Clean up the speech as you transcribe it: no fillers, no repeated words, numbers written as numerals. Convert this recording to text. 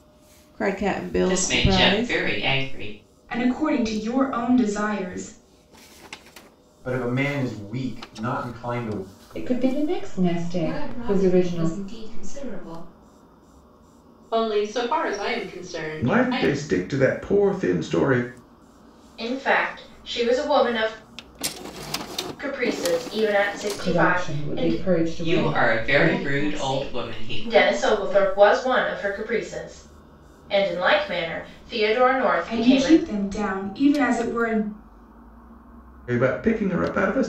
cried Captain Bill. This made Jem very angry. And according to your own desires. But if a man is weak, not inclined to... It could be the next nest egg, was original. Was indeed considerable. Only so far as I am concerned... Why did they stick to that poor, thin story? In fact, she was a woman of caprices, even at 65. You are a very rude old woman, Heath. Dennis Oglethorpe was one of her caprices. And in like manner, Theodore North became... And you keep them down, even as it were in... About picking her up out of a